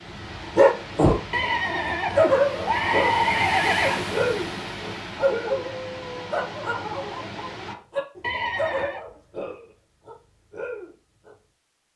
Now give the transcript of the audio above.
(no speech)